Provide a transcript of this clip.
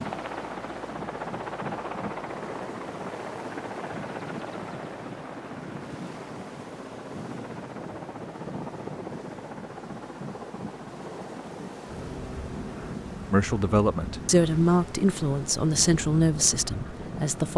Commercial development exert a marked influence on the central nervous system, as the